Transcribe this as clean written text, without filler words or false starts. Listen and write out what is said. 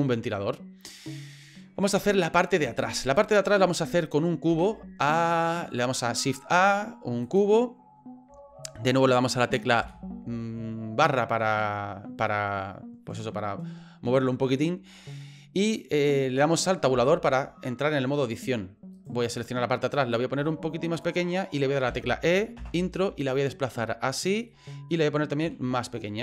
un ventilador. Vamos a hacer la parte de atrás. La parte de atrás la vamos a hacer con un cubo. Le damos a Shift A, un cubo. De nuevo le damos a la tecla barra para moverlo un poquitín. Y le damos al tabulador para entrar en el modo edición. Voy a seleccionar la parte de atrás, la voy a poner un poquitín más pequeña y le voy a dar la tecla E, intro, y la voy a desplazar así. Y la voy a poner también más pequeña.